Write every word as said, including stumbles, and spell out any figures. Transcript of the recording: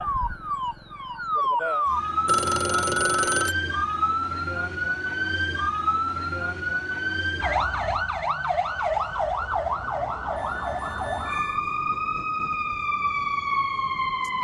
(no speech)